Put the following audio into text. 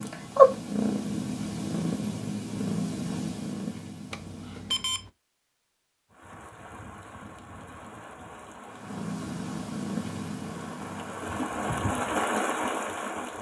(no speech)